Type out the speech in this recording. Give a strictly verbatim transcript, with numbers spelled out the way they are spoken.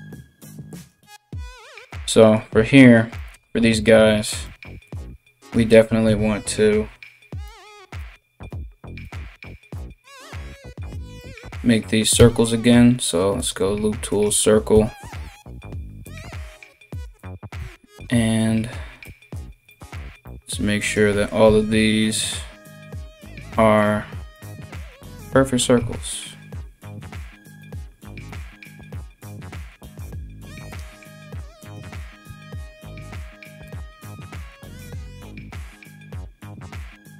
So for here, for these guys, we definitely want to make these circles again. So let's go loop tool, circle, and let's make sure that all of these are perfect circles.